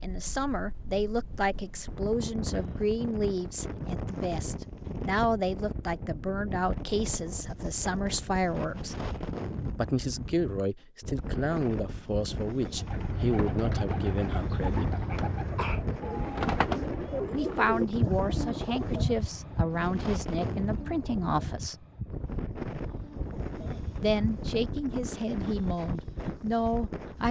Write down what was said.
In the summer, they looked like explosions of green leaves at the best. Now they looked like the burned-out cases of the summer's fireworks. But Mrs. Gilroy still clung with a force for which he would not have given her credit. We found he wore such handkerchiefs around his neck in the printing office. Then, shaking his head, he moaned, "No, I